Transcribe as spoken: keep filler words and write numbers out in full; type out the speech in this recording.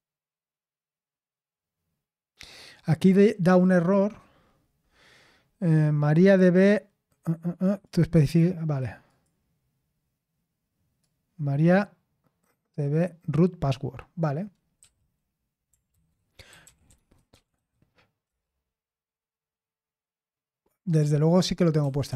Aquí de, da un error. Eh, María debe... Uh, uh, uh, tú especifica, vale. María debe root password. Vale. Desde luego sí que lo tengo puesto.